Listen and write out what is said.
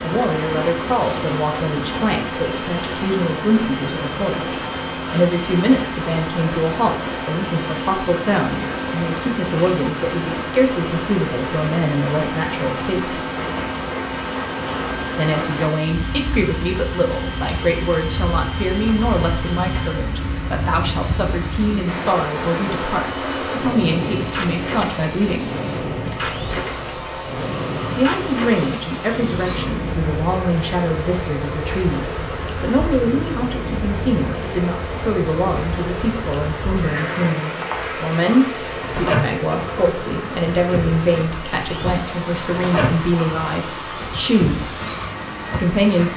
Warren rather crawled than walked on each flank so as to catch occasional glimpses into the forest, and every few minutes the band came to a halt and listened for hostile sounds with an acuteness of organs that would be scarcely conceivable to a man in a less natural state. Then answered Gawain, "It feareth me but little. Thy great words shall not fear me, nor lessen my courage. But thou shalt suffer teen and sorrow or we depart. Tell me in haste you may staunch my bleeding." Beyond could range in every direction through the long unshadowed vistas of the trees, but nowhere was any object to be seen that did not properly belong to the peaceful and slumbering scenery. "Woman," repeated Magua, hoarsely, and endeavoring in vain to catch a glance from her serene and beaming eye, "choose." His companions